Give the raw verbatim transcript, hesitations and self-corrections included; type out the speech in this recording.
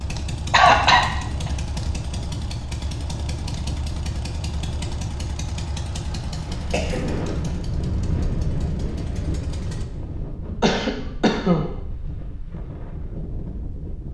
(no speech)